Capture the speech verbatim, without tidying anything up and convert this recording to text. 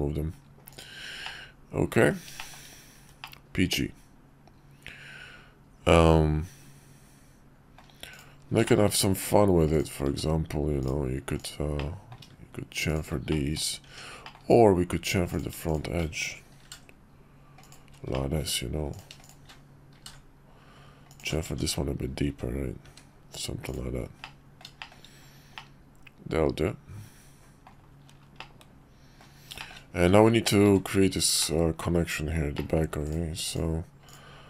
Move them. Okay. Peachy. Um, they could have some fun with it. For example, you know, you could uh, you could chamfer these, or we could chamfer the front edge. Like this, you know. Chamfer this one a bit deeper, right? Something like that. That'll do. And now we need to create this uh, connection here at the back, okay? So